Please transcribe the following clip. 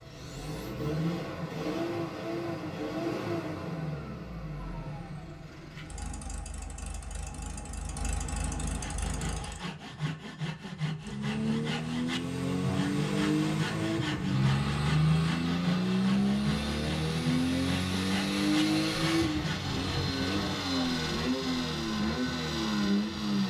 (no speech)